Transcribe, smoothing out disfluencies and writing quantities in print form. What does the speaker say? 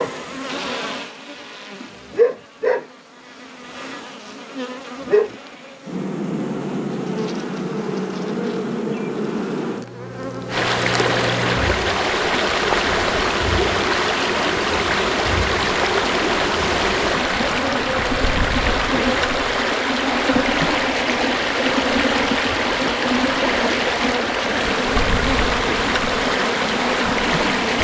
(no speech)